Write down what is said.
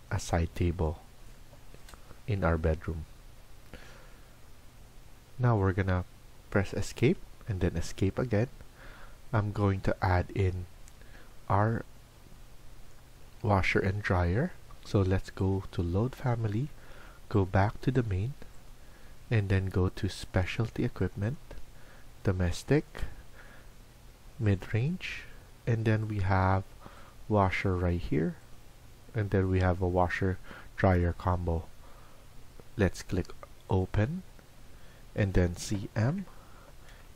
a side table in our bedroom. Now we're gonna press escape and then escape again. I'm going to add in our washer and dryer. So let's go to load family, go back to the main, and then go to specialty equipment, domestic, mid-range, and then we have washer right here, and then we have a washer dryer combo. Let's click open and then CM,